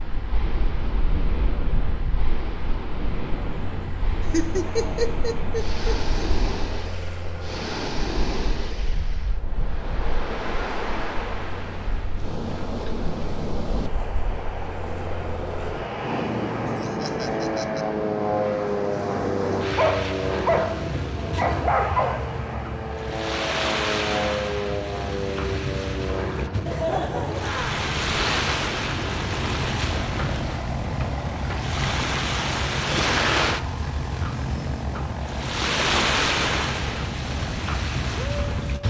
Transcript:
(no speech)